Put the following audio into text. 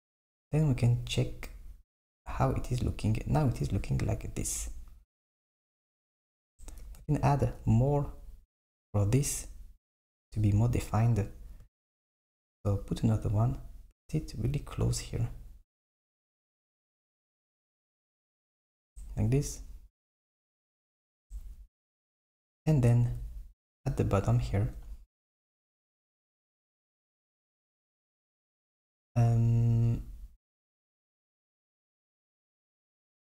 Then we can check how it is looking. Now it is looking like this. We can add more for this to be more defined. So put another one, put it really close here. Like this. And then at the bottom here,